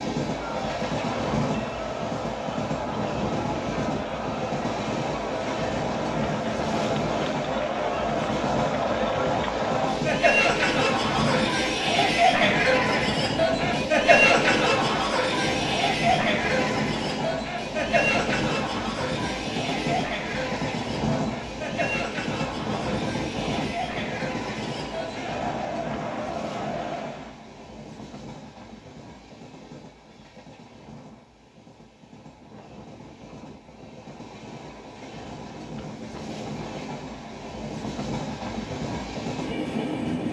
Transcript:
(no speech)